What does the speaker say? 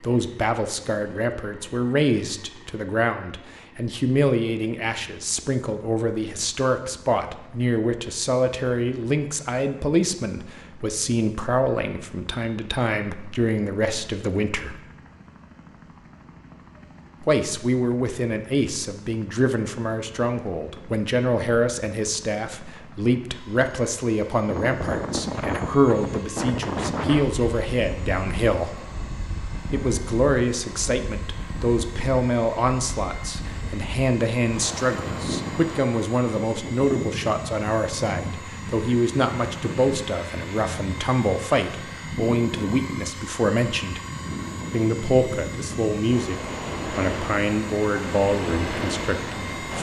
Those battle-scarred ramparts were razed to the ground, and humiliating ashes sprinkled over the historic spot near which a solitary lynx-eyed policeman was seen prowling from time to time during the rest of the winter. Twice we were within an ace of being driven from our stronghold when General Harris and his staff leaped recklessly upon the ramparts and hurled the besiegers heels over head downhill. It was glorious excitement, those pell-mell onslaughts and hand-to-hand struggles. Whitcomb was one of the most notable shots on our side, though he was not much to boast of in a rough-and-tumble fight, owing to the weakness before mentioned, being the polka to slow music on a pine-board ballroom constructed